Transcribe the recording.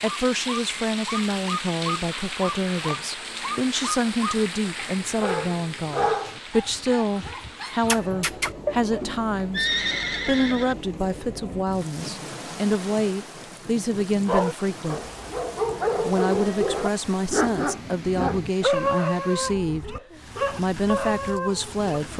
At first she was frantic and melancholy by quick alternatives. Then she sunk into a deep and settled melancholy, which still, however, has at times been interrupted by fits of wildness, and of late these have again been frequent. When I would have expressed my sense of the obligation I had received, my benefactor was fled